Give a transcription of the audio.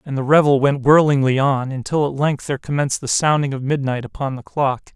and the revel went whirlingly on until at length there commenced the sounding of midnight upon the clock.